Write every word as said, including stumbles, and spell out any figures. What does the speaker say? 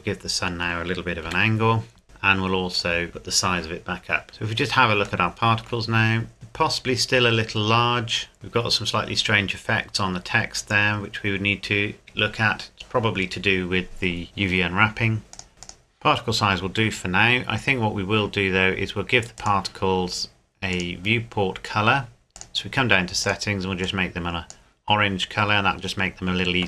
Give the sun now a little bit of an angle, and we'll also put the size of it back up. So if we just have a look at our particles now, possibly still a little large. We've got some slightly strange effects on the text there, which we would need to look at. It's probably to do with the U V unwrapping. Particle size will do for now. I think what we will do though is we'll give the particles a viewport color. So we come down to settings and we'll just make them an orange color, and that'll just make them a little easier